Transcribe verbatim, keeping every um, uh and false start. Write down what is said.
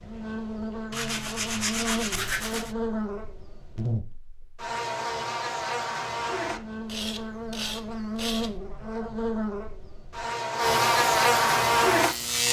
(no speech)